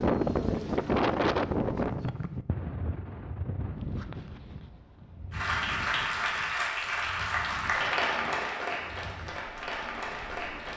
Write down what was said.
(no speech)